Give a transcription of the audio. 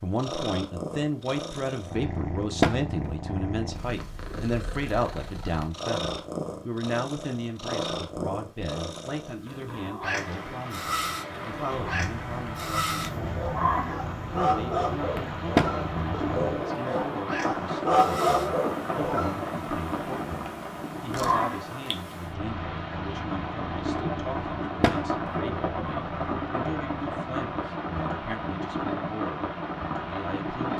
From one point, a thin white thread of vapor rose slantingly to an immense height, and then frayed out like a down feather. We were now within the embrace of a broad bed, flanked on either hand by a low promontory. The cloud of heaven found itself in slowly, he held out his hand to the blanket on which Montgomery stood talking to the handsome gray haired man in dirty blue flannels, who had apparently just been aboard. I appealed